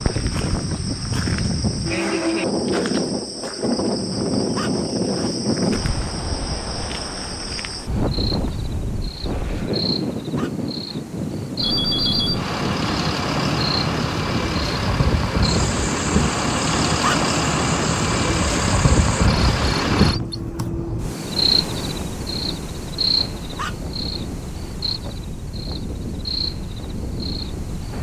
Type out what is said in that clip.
(no speech)